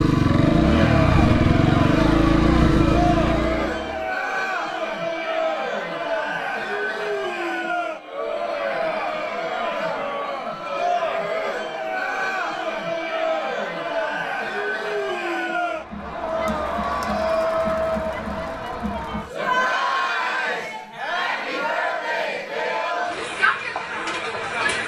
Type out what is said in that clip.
(no speech)